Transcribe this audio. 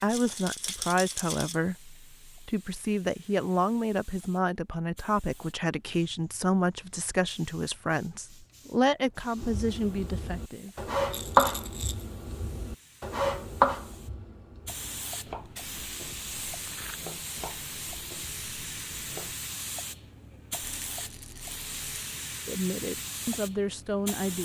I was not surprised, however, to perceive that he had long made up his mind upon a topic which had occasioned so much of discussion to his friends. Let a composition be defective. Admitted of their stone idea.